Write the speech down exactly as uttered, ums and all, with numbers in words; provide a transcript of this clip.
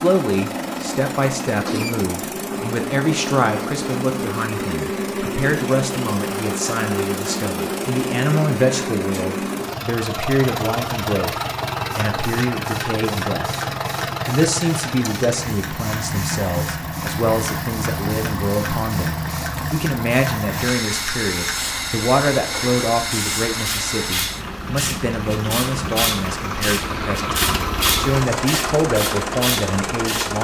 Slowly, step by step, they moved, and with every stride, Crispin looked behind him, prepared to rest the moment he had silently discovered. In the animal and vegetable world, there is a period of life and growth, and a period of decay and death. And this seems to be the destiny of plants themselves, as well as the things that live and grow upon them. We can imagine that during this period, the water that flowed off through the great Mississippi must have been of enormous volume as compared to the present time, showing that these coal beds were formed at an age long